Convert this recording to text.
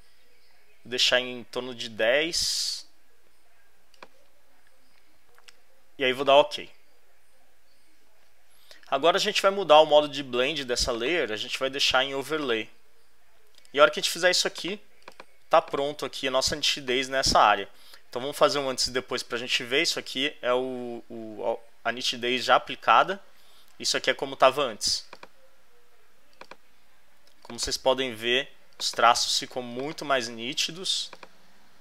Vou deixar em torno de 10. E aí vou dar OK. Agora a gente vai mudar o modo de blend dessa layer, a gente vai deixar em overlay. E a hora que a gente fizer isso aqui, tá pronto aqui a nossa nitidez nessa área. Então vamos fazer um antes e depois para a gente ver. Isso aqui é a nitidez já aplicada. Isso aqui é como estava antes. Como vocês podem ver, os traços ficam muito mais nítidos.